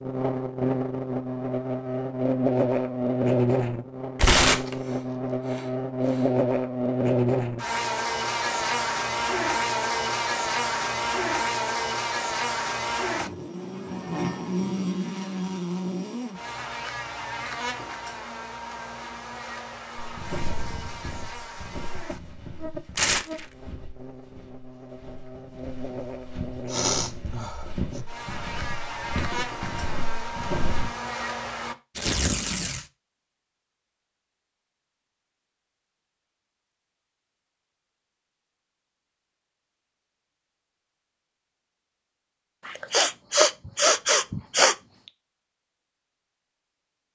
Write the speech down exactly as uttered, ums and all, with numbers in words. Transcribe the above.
(no speech)